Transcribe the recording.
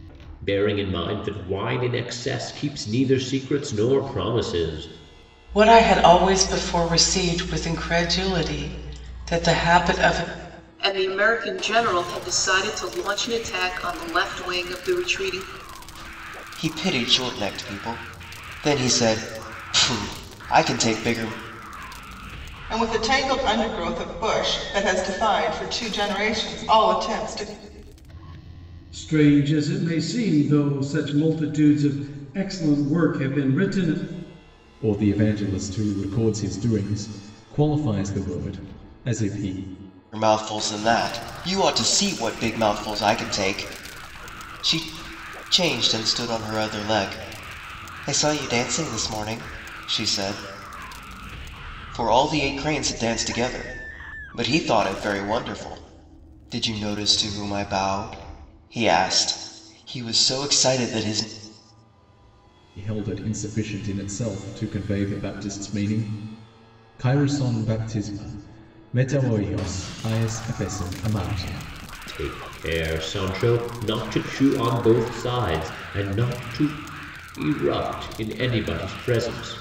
bearing in mind that wine in excess keeps neither secrets nor promises. What I had always before received with incredulity, that the habit of and the American general had decided to launch an attack on the left wing of the retreating. He pitied short-necked people. Then he said, "Phew, I can take bigger." And with the tangled undergrowth of bush that has defied for 2 generations all attempts to... Strange as it may seem, though such multitudes of excellent work have been written, or the evangelist who records his doings qualifies the word, as if he... Mouthfuls than that. You ought to see what big mouthfuls I can take. She changed and stood on her other leg. "I saw you dancing this morning," she said. For all the 8 cranes had danced together, but he thought it very wonderful. "Did you notice to whom I bowed?" he asked. He was so excited that his... He held it insufficient in itself to convey the Baptist's meaning. Kairoson baptisma, metamoios aes epesen amatia. Take care, Sancho, not to chew on both sides, and not to erupt in anybody's presence,